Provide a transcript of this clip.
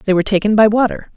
They were taken by water.